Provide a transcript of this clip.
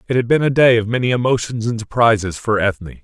It had been a day of many emotions and surprises for Ethne.